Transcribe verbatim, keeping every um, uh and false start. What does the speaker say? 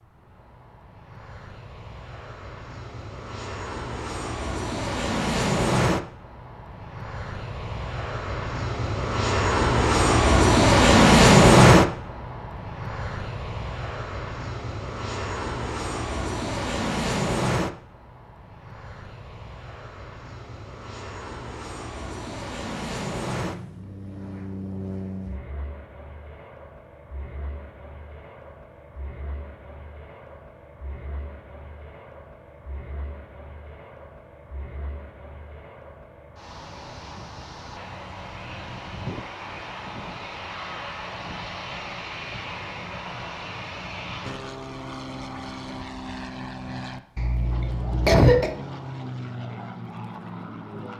(no speech)